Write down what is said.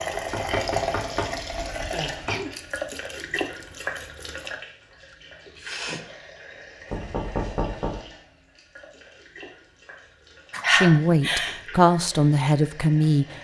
Weight cast on the head of Camille